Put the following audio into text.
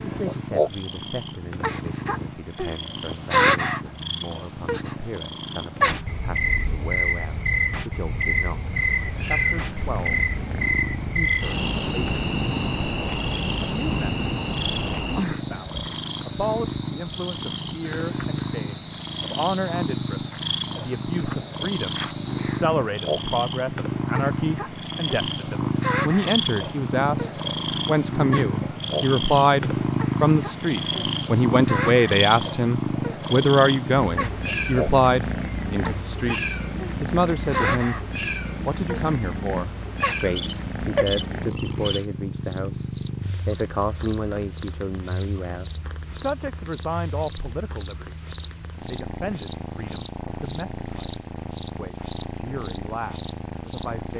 This is said to be an effective English which depends for evaluation more upon its appearance than upon its capacity to wear well, which Oak did not. Chapter 12. Future Relations. New method. Honor balance. Abolish the influence of fear and shame, of honor and interest, and the abuse of freedom, which accelerated the progress of anarchy and despotism. When he entered, he was asked, "Whence come you?" He replied, "From the street." When he went away, they asked him, "Whither are you going?" He replied, "Into the streets." His mother said to him, "What did you come here for?" "Grace," he said, just before they had reached the house. "If it costs me my life, you shall marry well." Subjects had resigned all political liberty. They defended freedom of domestic life. Quake jeeringly laughed with a vivacious